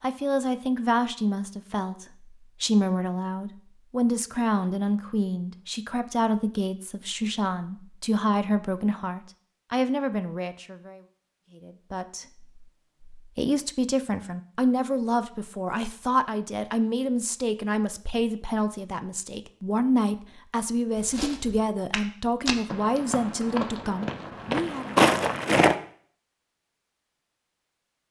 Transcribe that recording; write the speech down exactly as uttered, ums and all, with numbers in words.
I feel as I think Vashti must have felt," she murmured aloud, when discrowned and unqueened she crept out of the gates of Shushan to hide her broken heart. "I have never been rich or very educated, but it used to be different from. I never loved before. I thought I did. I made a mistake and I must pay the penalty of that mistake." One night, as we were sitting together and talking of wives and children to come, we had